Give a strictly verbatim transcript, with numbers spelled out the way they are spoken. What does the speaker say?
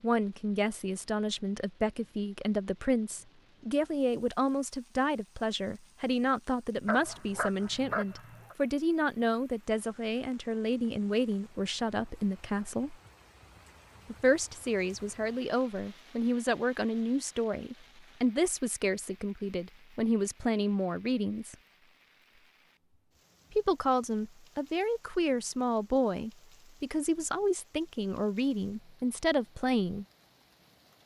One can guess the astonishment of Bécafigue and of the prince. Délier would almost have died of pleasure had he not thought that it must be some enchantment, for did he not know that Désirée and her lady-in-waiting were shut up in the castle? The first series was hardly over when he was at work on a new story, and this was scarcely completed when he was planning more readings. People called him a very queer small boy, because he was always thinking or reading instead of playing.